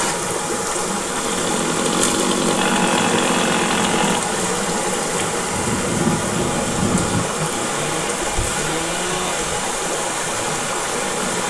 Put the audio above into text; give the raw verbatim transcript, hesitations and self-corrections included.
(no speech)